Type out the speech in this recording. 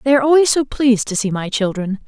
They are always so pleased to see my children.